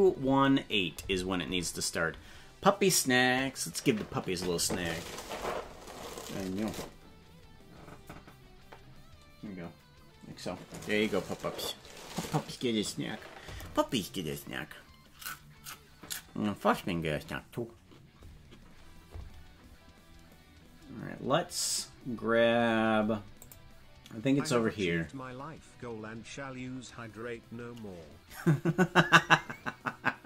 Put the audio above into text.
218 is when it needs to start. Puppy snacks. Let's give the puppies a little snack. And you know. There you go. Like so. There you go, pup-ups. Puppies get a snack. Puppies get a snack. And Frostman get a snack too. Alright, let's grab... I think it's over here. My life goal and shall use hydrate no more.